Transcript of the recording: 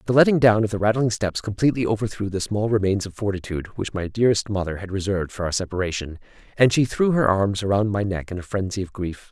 The letting down of the rattling steps completely overthrew the small remains of fortitude which my dearest mother had reserved for our separation, and she threw her arms around my neck in a frenzy of grief.